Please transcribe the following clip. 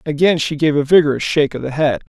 Again she gave a vigorous shake of the head.